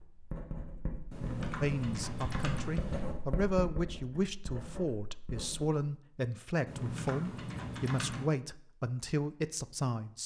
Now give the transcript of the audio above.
Plains upcountry, a river which you wish to ford is swollen and flecked with foam. You must wait until it subsides.